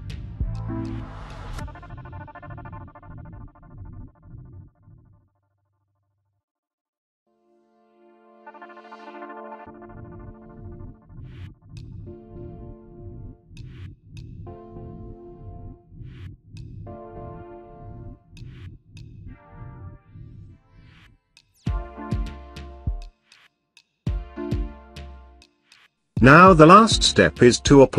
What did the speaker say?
Now the last step is to apply